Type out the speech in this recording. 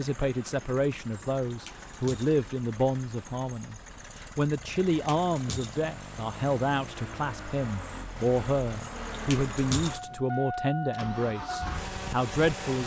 anticipated separation of those who had lived in the bonds of harmony, when the chilly arms of death are held out to clasp him or her who had been used to a more tender embrace, how dreadful is